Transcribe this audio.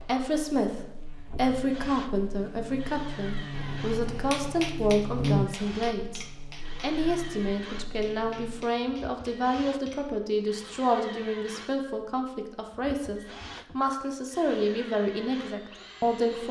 Every smith, every carpenter, every cobbler was at constant work on guns and blades. Any estimate which can now be framed of the value of the property destroyed during this fearful conflict of races must necessarily be very inexact. More than